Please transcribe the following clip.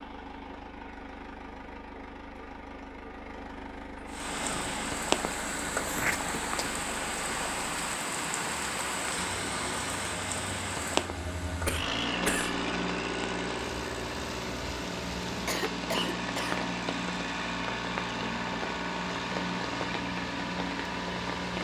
(no speech)